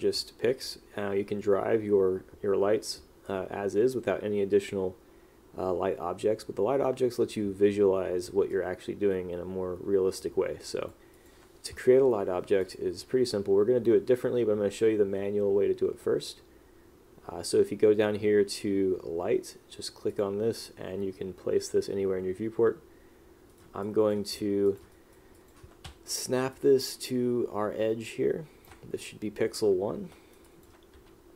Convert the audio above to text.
just picks. You can drive your lights as is without any additional light objects, but the light objects let you visualize what you're actually doing in a more realistic way. So to create a light object is pretty simple. We're going to do it differently, but I'm going to show you the manual way to do it first. So if you go down here to light, just click on this and you can place this anywhere in your viewport. I'm going to snap this to our edge here. This should be pixel 1.